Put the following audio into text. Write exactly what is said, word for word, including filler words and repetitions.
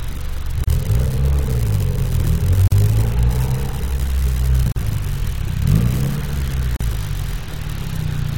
(no speech)